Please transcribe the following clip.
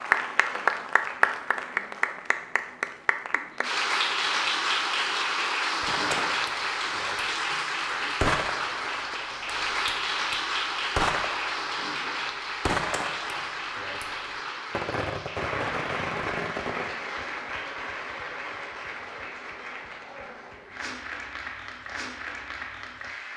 (no speech)